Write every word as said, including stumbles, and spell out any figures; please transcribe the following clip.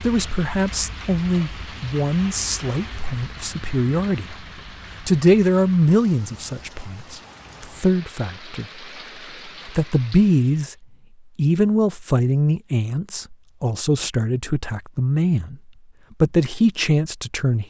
There was perhaps only one slight point of superiority. Today there are millions of such points. Third factor: that the bees, even while fighting the ants, also started to attack the man, but that he chanced to turn